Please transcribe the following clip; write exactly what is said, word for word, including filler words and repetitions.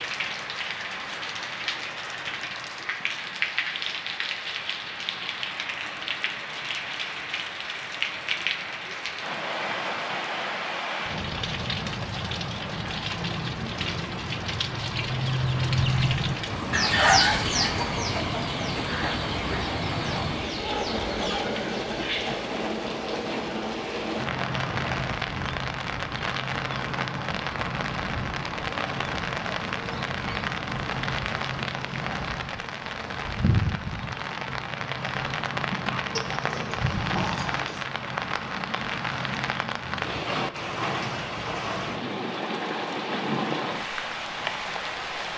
(no speech)